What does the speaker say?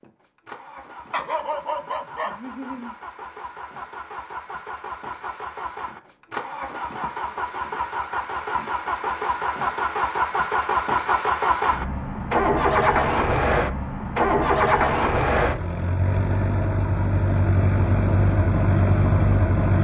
(no speech)